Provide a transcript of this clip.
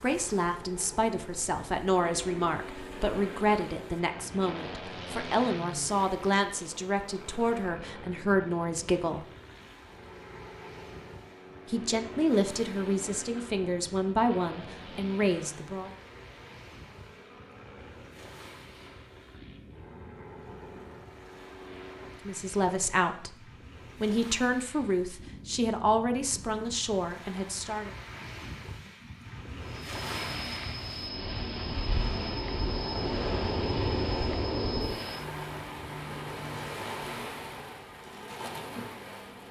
Grace laughed in spite of herself at Nora's remark, but regretted it the next moment, for Eleanor saw the glances directed toward her and heard Nora's giggle. He gently lifted her resisting fingers one by one and raised the broad. Mrs. Levis out. When he turned for Ruth, she had already sprung ashore and had started.